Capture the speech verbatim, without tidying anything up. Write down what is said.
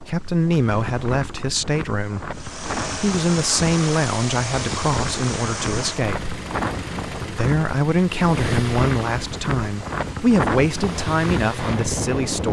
Captain Nemo had left his stateroom. He was in the same lounge I had to cross in order to escape. There I would encounter him one last time. We have wasted time enough on this silly story.